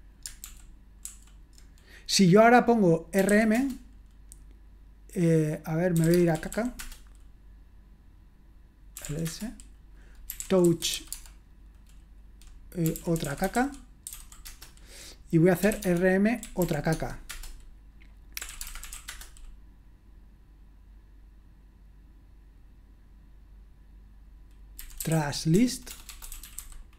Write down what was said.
Si yo ahora pongo RM, a ver, me voy a ir a caca. LS, touch, otra caca. Y voy a hacer RM, otra caca. Trash list.